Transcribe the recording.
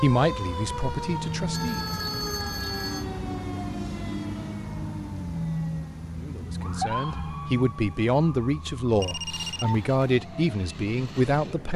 He might leave his property to trustees. Mueller was concerned he would be beyond the reach of law and regarded even as being without the